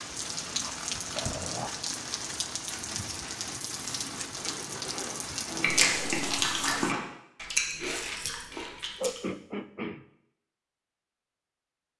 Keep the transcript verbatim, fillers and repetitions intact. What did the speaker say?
(no speech)